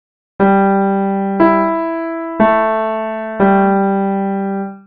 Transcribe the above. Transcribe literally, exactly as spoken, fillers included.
(no speech)